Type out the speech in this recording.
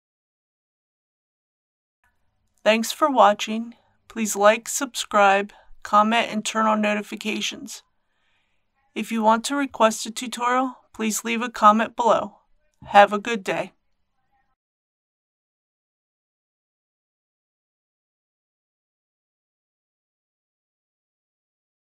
Thanks for watching. Please like, subscribe, comment, and turn on notifications. If you want to request a tutorial, please leave a comment below. Have a good day.